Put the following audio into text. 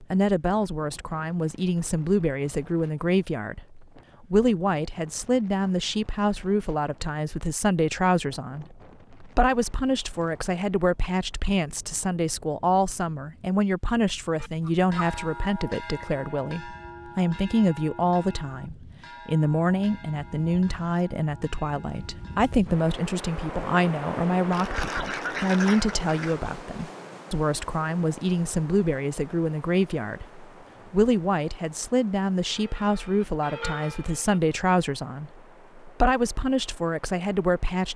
Annetta Bell's worst crime was eating some blueberries that grew in the graveyard. Willie White had slid down the sheep house roof a lot of times with his Sunday trousers on. But I was punished for it because I had to wear patched pants to Sunday school all summer, and when you're punished for a thing, you don't have to repent of it, declared Willie. I am thinking of you all the time, in the morning and at the noontide and at the twilight. I think the most interesting people I know are my rock people, and I mean to tell you about them. His worst crime was eating some blueberries that grew in the graveyard. Willie White had slid down the sheep house roof a lot of times with his Sunday trousers on. But I was punished for it because I had to wear patched